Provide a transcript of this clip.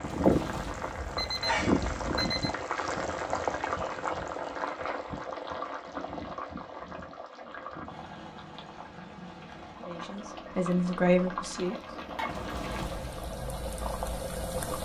As in the Grave of Pursuit.